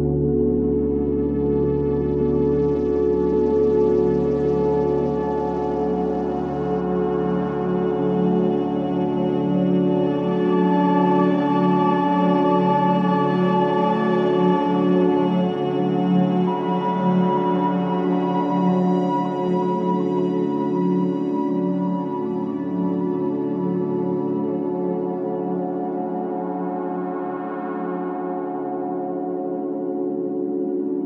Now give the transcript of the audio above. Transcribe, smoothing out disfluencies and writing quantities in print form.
(no speech)